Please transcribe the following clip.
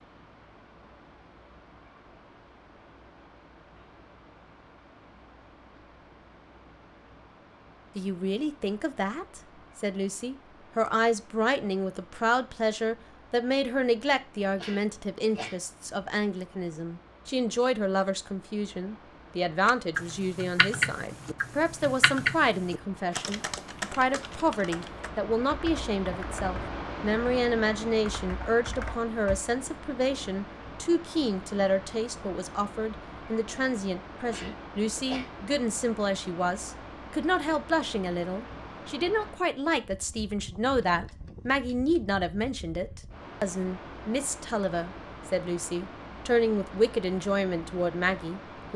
"Do you really think of that?" said Lucy, her eyes brightening with a proud pleasure that made her neglect the argumentative interests of Anglicanism. She enjoyed her lover's confusion. The advantage was usually on his side. Perhaps there was some pride in the confession, a pride of poverty that will not be ashamed of itself. Memory and imagination urged upon her a sense of privation too keen to let her taste what was offered in the transient present. Lucy, good and simple as she was, could not help blushing a little. She did not quite like that Stephen should know that. Maggie need not have mentioned it. "Cousin, Miss Tulliver," said Lucy, turning with wicked enjoyment toward Maggie,